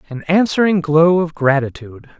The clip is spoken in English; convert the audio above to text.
an answering glow of gratitude.